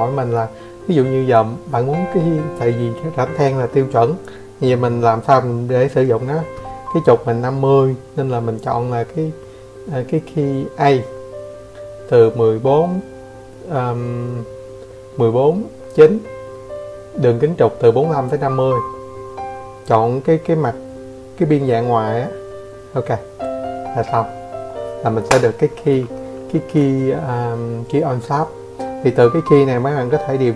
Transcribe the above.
hỏi mình là ví dụ như giờ bạn muốn tại vì cái rãnh than là tiêu chuẩn, giờ mình làm sao để sử dụng nó. Cái trục mình 50 nên là mình chọn là cái key A từ 14/9, đường kính trục từ 45 tới 50, chọn cái mặt cái biên dạng ngoài á. Ok là xong, là mình sẽ được cái key on sharp. Thì từ cái key này mấy bạn có thể điều